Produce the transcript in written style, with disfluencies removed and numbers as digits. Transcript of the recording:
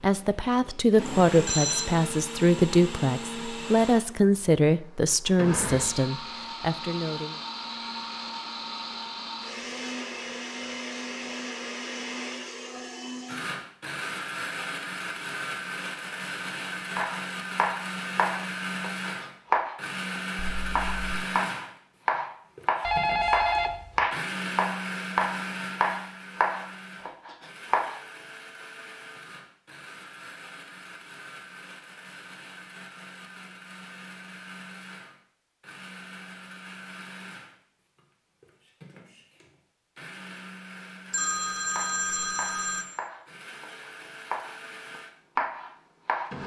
As the path to the quadruplex passes through the duplex, let us consider the Stearns system after noting